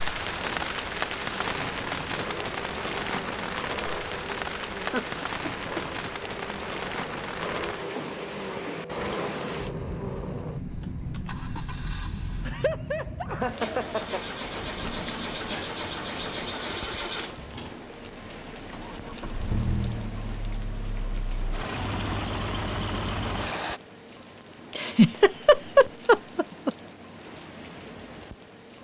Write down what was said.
(no speech)